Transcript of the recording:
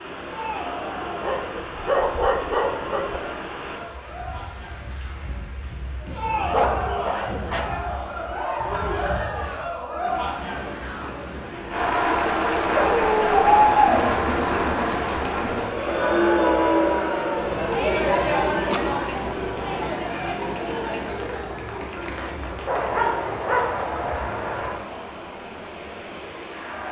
(no speech)